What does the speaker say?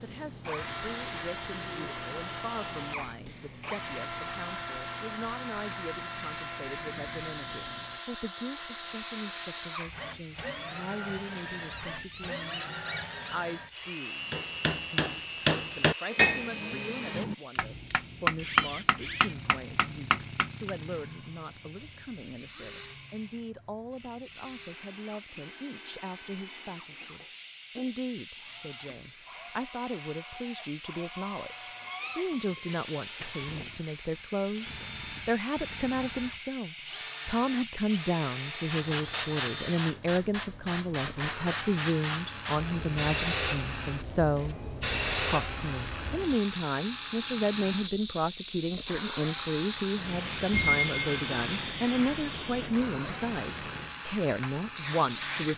But Hesper, old, rich and beautiful, and far from wise, with Cepheus for counselor, was not an idea to be contemplated with equanimity. For the group of self-respect perverse Jake, my reader may be respected to I see. It's a trifle too much for you, and I don't wonder. For Miss Moss was in quiet weeks, who had lured not a little cunning in the service. Indeed, all about its office had loved him, each after his faculty. Indeed, said Jane, I thought it would have pleased you to be acknowledged. The angels do not want tailors to make their clothes. Their habits come out of themselves. Tom had come down to his old quarters, and in the arrogance of convalescence had presumed on his imagined strength, and so talked home. In the meantime, Mr. Redmain had been prosecuting certain inquiries he had some time ago begun, and another quite new one besides. Care not once to